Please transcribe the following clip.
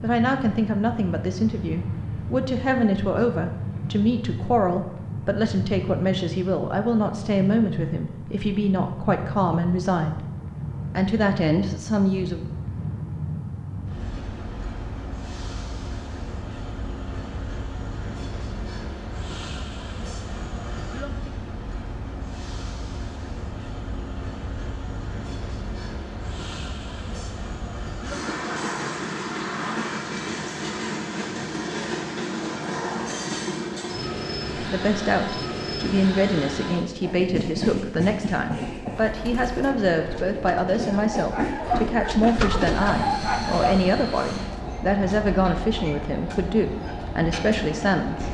that I now can think of nothing but this interview. Would to heaven it were over, to me to quarrel, but let him take what measures he will, I will not stay a moment with him, if he be not quite calm and resigned. And to that end, some use of... the best out, to be in readiness against he baited his hook the next time. But he has been observed, both by others and myself, to catch more fish than I, or any other body, that has ever gone a-fishing with him, could do, and especially salmon.